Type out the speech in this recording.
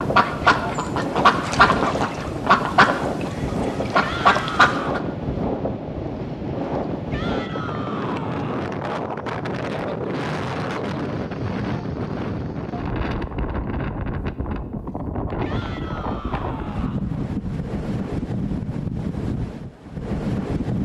(no speech)